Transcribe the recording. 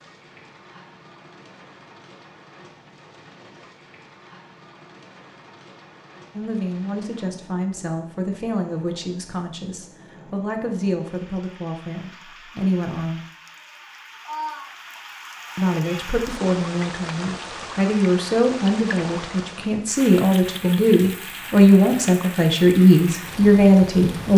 And Levine wanted to justify himself for the failing of which he was conscious, a lack of zeal for the public welfare, and he went on. Ivanovich put before him the alternative. Either you are so undeveloped that you can't see all that you can do, or you won't sacrifice your ease, your vanity, or